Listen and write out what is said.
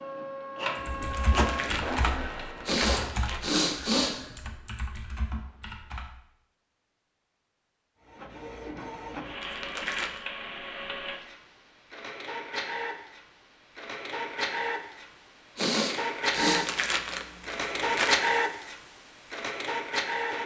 (no speech)